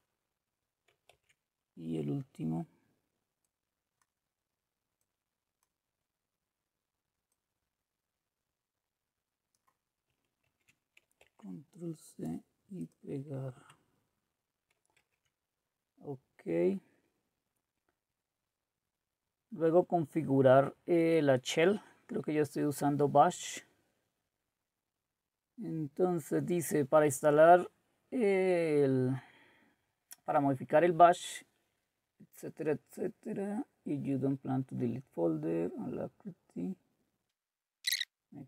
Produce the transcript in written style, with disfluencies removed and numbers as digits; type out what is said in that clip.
y el último control C y pegar. Ok, luego configurar la shell. Creo que yo estoy usando bash. Entonces dice para instalar para modificar el bash, etcétera, etcétera. Y you don't plan to delete folder, alacrity. Me